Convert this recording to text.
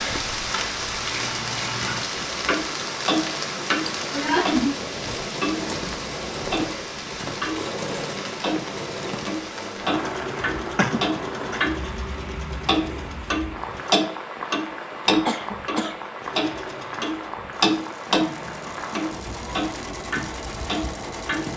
(no speech)